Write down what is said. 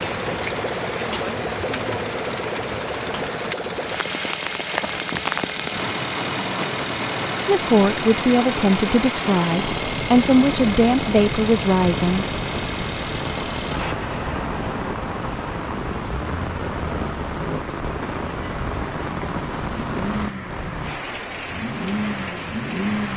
The port which we have attempted to describe, and from which a damp vapor was rising.